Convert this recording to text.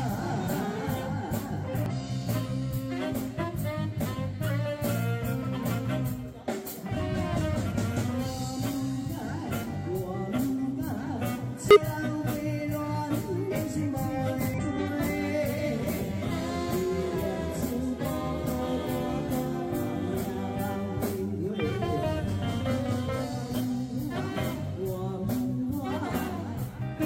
(no speech)